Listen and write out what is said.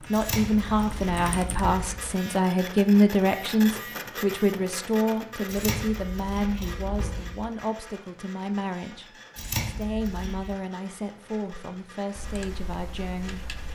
Not even half an hour had passed since I had given the directions which would restore to liberty the man who was the one obstacle to my marriage. Staying my mother and I set forth on the first stage of our journey,